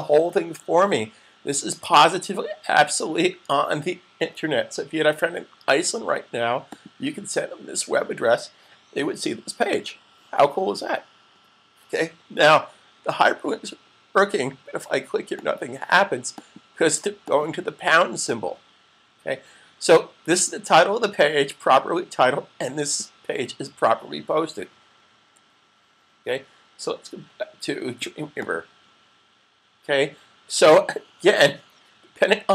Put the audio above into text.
whole thing for me. This is positively, absolutely on the internet. So if you had a friend in Iceland right now, you can send them this web address. They would see this page. How cool is that? Okay, now the hyperlink is working, but if I click here, nothing happens because it's going to the pound symbol. Okay, so this is the title of the page, properly titled, and this page is properly posted. Okay, so let's go back to Dreamweaver. Okay, so again, depending on